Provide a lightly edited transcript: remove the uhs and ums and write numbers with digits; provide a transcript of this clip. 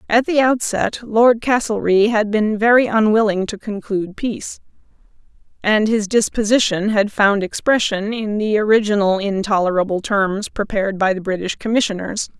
At the outset, Lord Castlereagh had been very unwilling to conclude peace, and his disposition had found expression in the original intolerable terms prepared by the British commissioners.